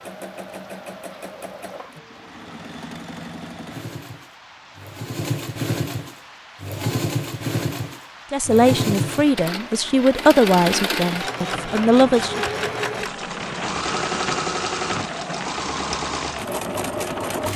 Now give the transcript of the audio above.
Desolation of freedom as she would otherwise have done, and the lovers